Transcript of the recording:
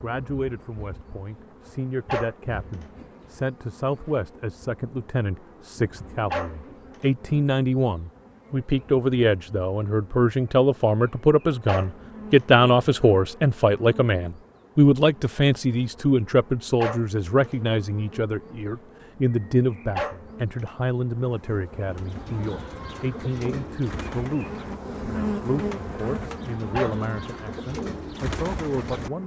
Graduated from West Point, Senior Cadet Captain. Sent to Southwest as 2nd Lieutenant, 6th Cavalry. 1891. We peeked over the edge, though, and heard Pershing tell the farmer to put up his gun, get down off his horse, and fight like a man. We would like to fancy these two intrepid soldiers as recognizing each other here in the din of battle. Entered Highland Military Academy, New York. 1882. Duluth. Salute, of course, in the real American accent. I saw there were but one